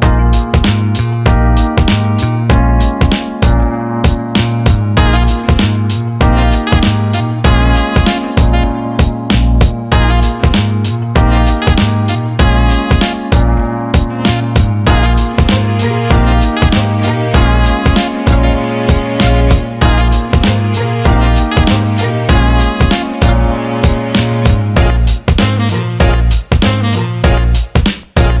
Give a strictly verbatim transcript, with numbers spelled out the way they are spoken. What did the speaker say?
(no speech)